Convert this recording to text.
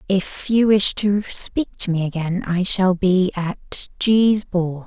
If you wish to speak to me again, I shall be at G's Ball.